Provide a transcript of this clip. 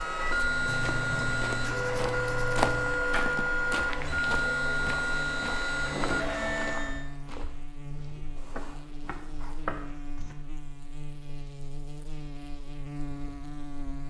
(no speech)